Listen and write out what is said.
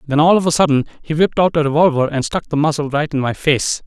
Then all of a sudden, he whipped out a revolver and stuck the muzzle right in my face.